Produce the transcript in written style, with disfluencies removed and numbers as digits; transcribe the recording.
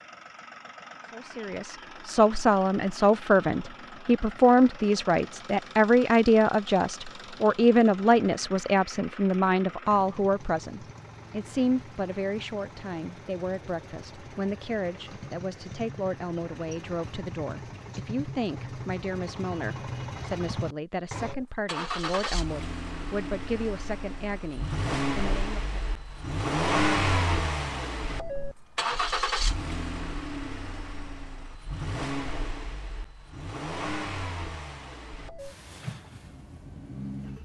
So serious, so solemn, and so fervent, he performed these rites that every idea of jest or even of lightness was absent from the mind of all who were present. It seemed but a very short time they were at breakfast, when the carriage that was to take Lord Elmwood away drove to the door. "If you think, my dear Miss Milner," said Miss Woodley, "that a second parting from Lord Elmwood would but give you a second agony, in the name of